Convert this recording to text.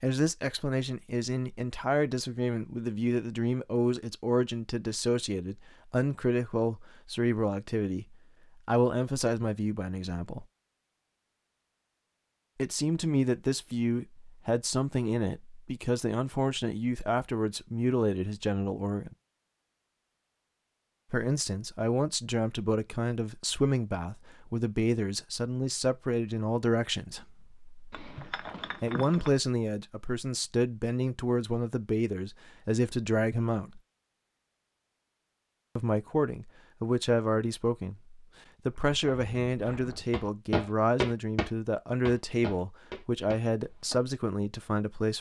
as this explanation is in entire disagreement with the view that the dream owes its origin to dissociated, uncritical cerebral activity. I will emphasize my view by an example. It seemed to me that this view had something in it, because the unfortunate youth afterwards mutilated his genital organ. For instance, I once dreamt about a kind of swimming bath where the bathers suddenly separated in all directions. At one place on the edge, a person stood bending towards one of the bathers as if to drag him out. Of my courting, of which I have already spoken. The pressure of a hand under the table gave rise in the dream to the under the table, which I had subsequently to find a place